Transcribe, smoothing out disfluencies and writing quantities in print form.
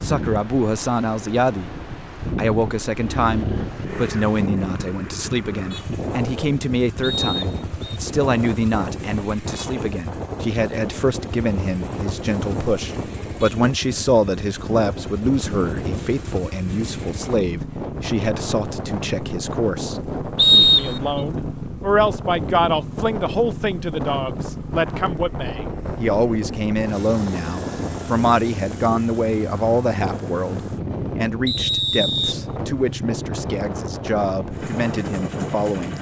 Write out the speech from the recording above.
Sucker Abu Hassan al-Ziyadi. I awoke a second time, but knowing thee not, I went to sleep again. And he came to me a third time. Still I knew thee not, and went to sleep again. She had at first given him his gentle push, but when she saw that his collapse would lose her a faithful and useful slave, she had sought to check his course. Leave me alone, or else, by God, I'll fling the whole thing to the dogs, let come what may. He always came in alone now, for Mahdi had gone the way of all the half-world, and reached depths to which Mr. Skaggs's job prevented him from following.